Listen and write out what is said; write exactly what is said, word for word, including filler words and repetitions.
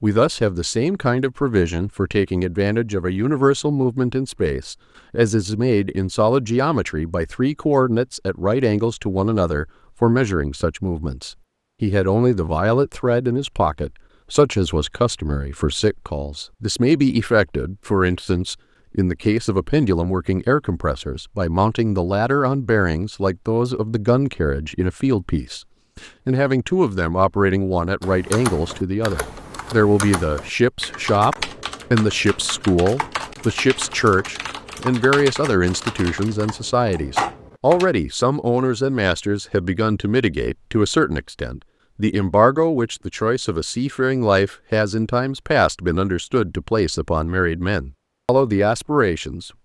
We thus have the same kind of provision for taking advantage of a universal movement in space as is made in solid geometry by three coordinates at right angles to one another for measuring such movements. He had only the violet thread in his pocket, such as was customary for sick calls. This may be effected, for instance, in the case of a pendulum working air compressors, by mounting the latter on bearings like those of the gun carriage in a field piece, and having two of them operating one at right angles to the other. There will be the ship's shop, and the ship's school, the ship's church, and various other institutions and societies. Already, some owners and masters have begun to mitigate, to a certain extent, the embargo which the choice of a seafaring life has in times past been understood to place upon married men. Follow the aspirations,